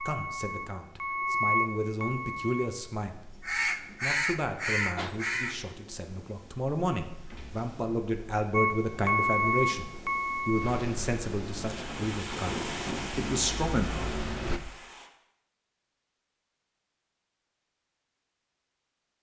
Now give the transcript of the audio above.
"Come," said the Count, smiling with his own peculiar smile. Not so bad for a man who is to be shot at 7 o'clock tomorrow morning. Vampa looked at Albert with a kind of admiration. He was not insensible to such proof of courage. It was strong enough.